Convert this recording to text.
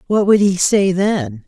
What would he say then?